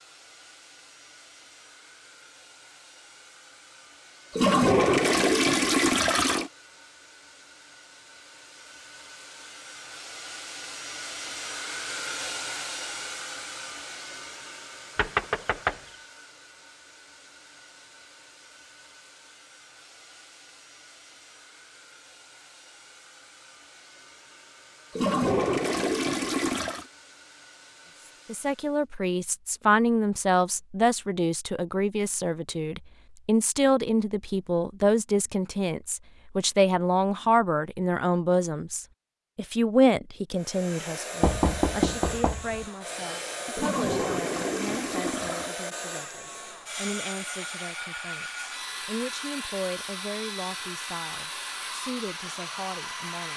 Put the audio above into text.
The secular priests, finding themselves thus reduced to a grievous servitude, instilled into the people those discontents which they had long harbored in their own bosoms. "If you went," he continued huskily, "I should be afraid myself." He published, however, a manifesto against the rebels, and in answer to their complaints, in which he employed a very lofty style, suited to so haughty a monarch.